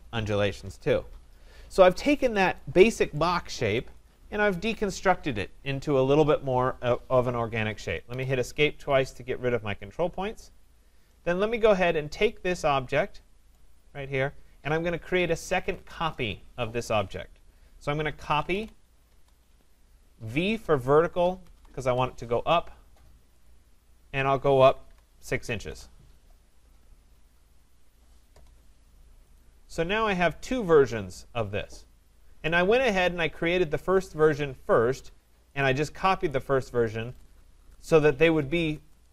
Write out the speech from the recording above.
undulations too. So I've taken that basic box shape and I've deconstructed it into a little bit more of an organic shape. Let me hit escape twice to get rid of my control points. Then let me go ahead and take this object right here, and I'm going to create a second copy of this object. So I'm going to copy V for vertical, because I want it to go up, and I'll go up 6 inches. So now I have 2 versions of this. And I went ahead and I created the first version first, and I just copied the first version so that they would be